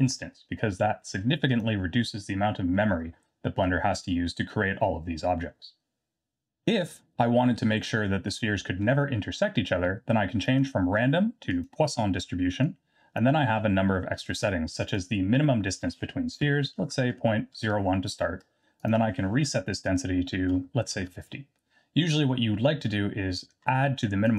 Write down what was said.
instance, because that significantly reduces the amount of memory that Blender has to use to create all of these objects. If I wanted to make sure that the spheres could never intersect each other, then I can change from random to Poisson distribution, and then I have a number of extra settings, such as the minimum distance between spheres, let's say 0.01 to start, and then I can reset this density to, let's say, 50. Usually what you would like to do is add to the minimum